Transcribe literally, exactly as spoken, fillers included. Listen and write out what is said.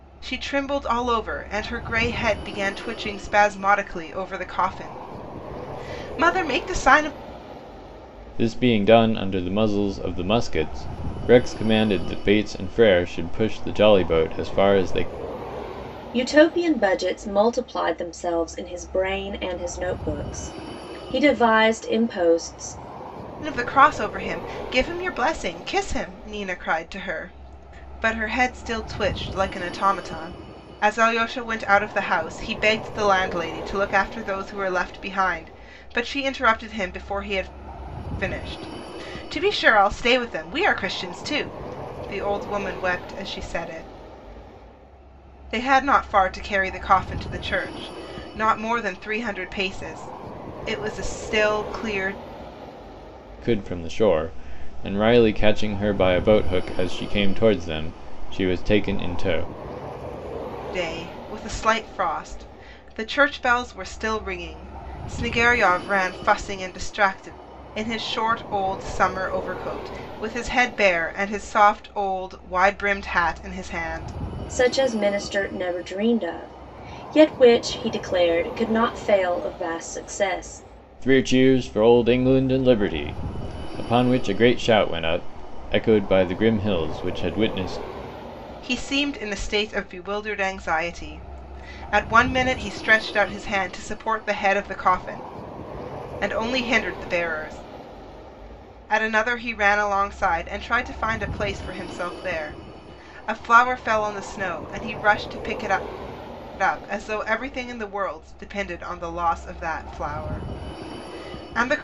She trembled all over, and her grey head began twitching spasmodically over the coffin. "Mother, make the sign of..." This being done under the muzzles of the muskets, Rex commanded that Bates and Frere should push the jolly boat as far as they could. Utopian budgets multiplied themselves in his brain and his notebooks. He devised imposts. "Of the cross over him. Give him your blessing. Kiss him," Nina cried to her. But her head still twitched like an automaton. As Alyosha went out of the house, he begged the landlady to look after those who were left behind, but she interrupted him before he had finished. "To be sure, I'll stay with them. We are Christians too." The old woman wept as she said it. They had not far to carry the coffin to the church, not more than three hundred paces. It was a still, clear could from the shore, and Riley catching her by a boat hook as she came towards them, she was taken in tow. Day, with a slight frost. The church bells were still ringing. Snegiryov ran fussing and distracted, in his short old summer overcoat, with his head bare and his soft old wide-brimmed hat in his hand. Such as Minister never dreamed of, yet which, he declared, could not fail of vast success. Three cheers for old England and liberty! Upon which a great shout went up, echoed by the grim hills which had witnessed. He seemed in a state of bewildered anxiety. At one minute he stretched out his hand to support the head of the coffin, and only hindered the bearers. At another he ran alongside and tried to find a place for himself there. A flower fell on the snow, and he rushed to pick it up, up as though everything in the world depended on the loss of that flower. And the